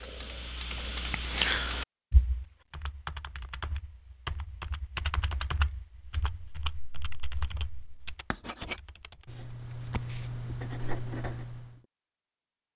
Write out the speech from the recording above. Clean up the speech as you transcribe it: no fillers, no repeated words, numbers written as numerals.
(no speech)